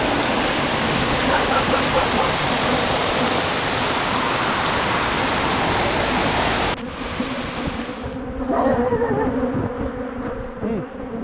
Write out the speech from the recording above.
(no speech)